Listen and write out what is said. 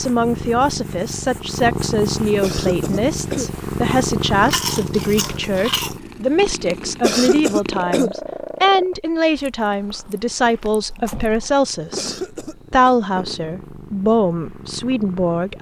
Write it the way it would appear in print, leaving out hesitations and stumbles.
Among Theosophists, such sects as Neoplatonists, the Hesychasts of the Greek Church, the mystics of medieval times, and, in later times, the disciples of Paracelsus, Thalhauser, Bohm, Swedenborg,